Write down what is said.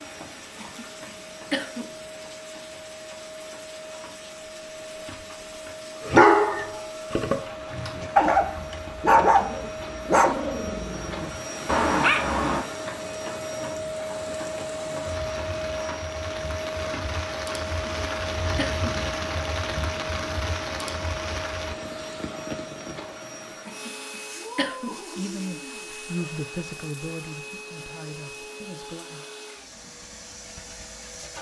Use the physical ability to keep them tied up. He was glad.